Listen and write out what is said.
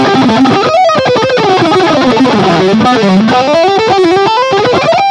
(no speech)